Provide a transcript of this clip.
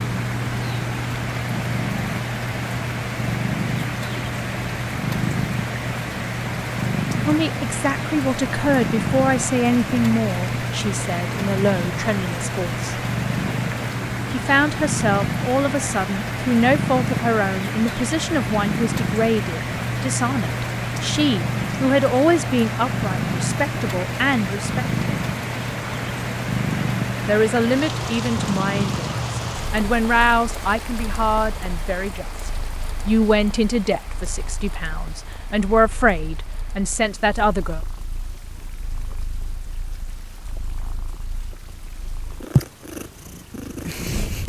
"Tell me exactly what occurred before I say anything more," she said in a low, tremulous voice. She found herself, all of a sudden, through no fault of her own, in the position of one who was degraded, dishonoured. She, who had always been upright, respectable, and respected. "There is a limit even to my endurance, and when roused, I can be hard and very just. You went into debt for £60, and were afraid, and sent that other girl."